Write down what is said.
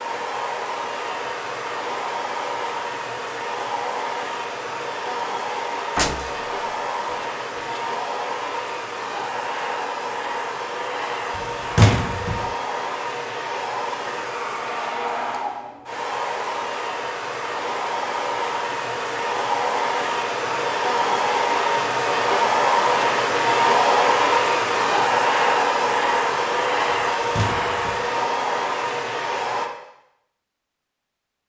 (no speech)